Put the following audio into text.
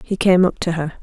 He came up to her.